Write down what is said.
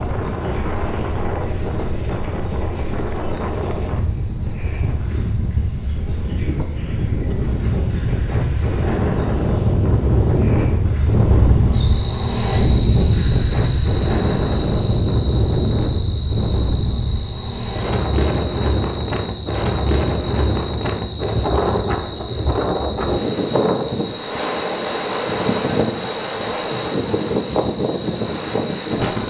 (no speech)